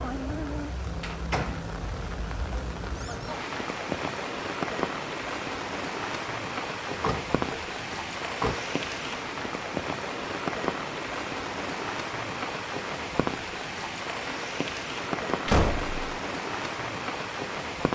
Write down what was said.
(no speech)